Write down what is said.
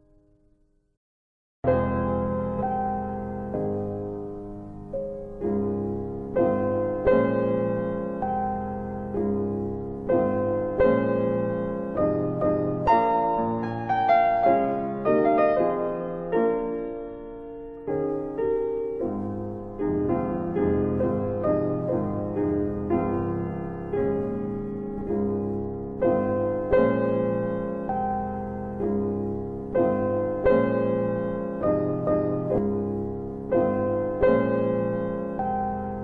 (no speech)